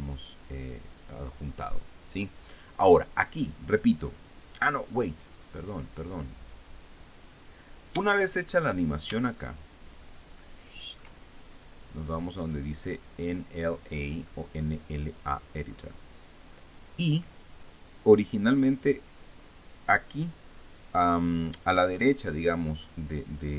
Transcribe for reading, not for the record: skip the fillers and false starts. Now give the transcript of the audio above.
hemos adjuntado, ¿sí? Ahora, aquí, repito. Perdón. Una vez hecha la animación acá, nos vamos a donde dice NLA o NLA Editor. Y originalmente aquí a la derecha, digamos, de